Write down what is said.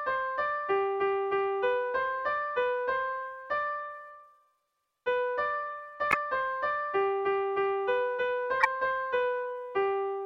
(no speech)